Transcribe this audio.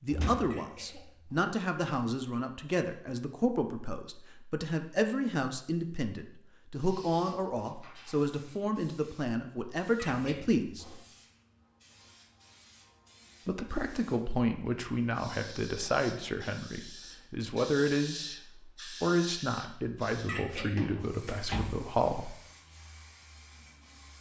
The other was, not to have the houses run up together, as the corporal proposed, but to have every house independent, to hook on or off, so as to form into the plan of whatever town they pleased. But the practical point which we now have to decide, Sir Henry, is whether it is or is not advisable for you to go to Baskerville Hall.